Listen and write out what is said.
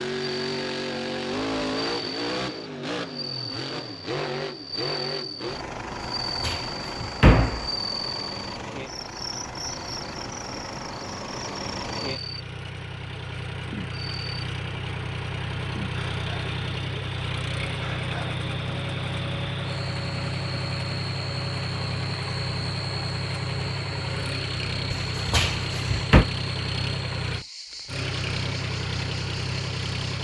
(no speech)